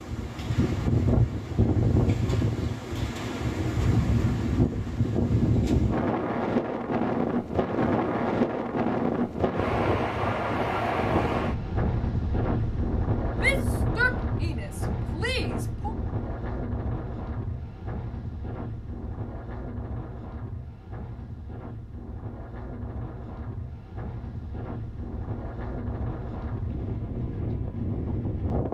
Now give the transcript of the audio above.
(no speech)